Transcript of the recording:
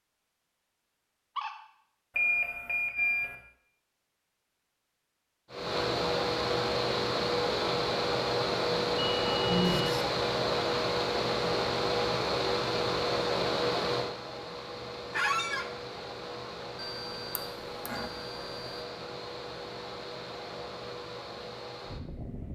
(no speech)